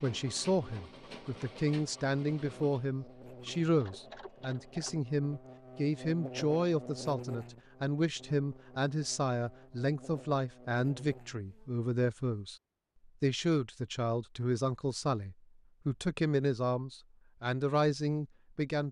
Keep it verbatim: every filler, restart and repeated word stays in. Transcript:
When she saw him, with the king standing before him, she rose, and kissing him, gave him joy of the Sultanate, and wished him and his sire length of life and victory over their foes. They showed the child to his uncle Saleh, who took him in his arms, and arising, began